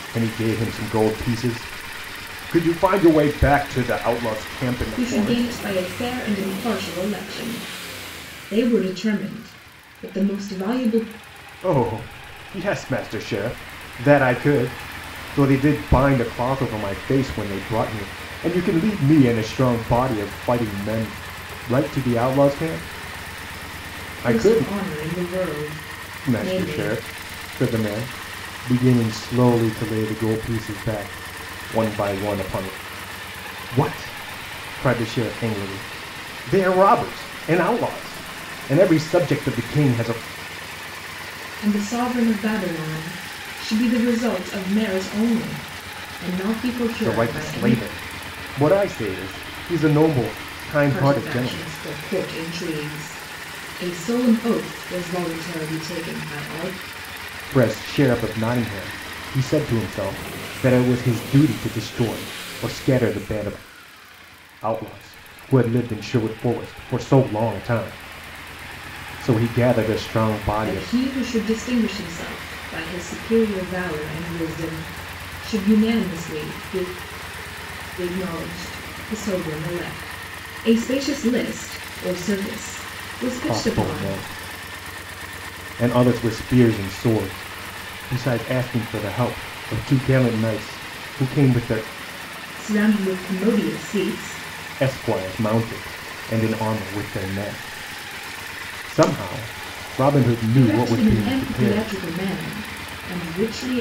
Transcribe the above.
and he gave him some gold pieces. Could you find your way back to the outlaws' camp in the forest? We engaged by a fair and impartial election. They were determined that the most valuable... Oh, yes, Master Sheriff. That I could. Though they did bind a cloth over my face when they brought me. And you can lead me and a strong body of fighting men right to the outlaws' camp? I could. Honor in the world. Master Sheriff, said the man, beginning slowly to lay the gold pieces back, one by one upon it. What? Cried the sheriff angrily. They are robbers and outlaws, and every subject of the king has a... And the sovereign of Babylon should be the result of merit only, and not be procured the right to slay him. What I say is, he's a noble, kind-hearted gentleman. For court intrigues. A solemn oath was voluntarily taken by all. For as Sheriff of Nottingham, he said to himself that it was his duty to destroy or scatter the band of outlaws who had lived in Sherwood Forest for so long a time. So he gathered a strong body of... he who should distinguish himself by his superior valor and wisdom should unanimously be acknowledged the sovereign-elect. A spacious list, or service, was pitched upon, and others with spears and swords, besides asking for the help of 2 gallant knights who came with their... surrounded with commodious seats, esquires mounted and in armor with their men. Somehow, Robin Hood knew what was being prepared. In an amphitheatrical manner, and richly